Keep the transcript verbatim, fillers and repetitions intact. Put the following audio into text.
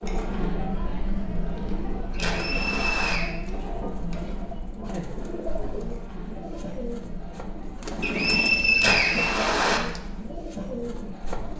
(no speech)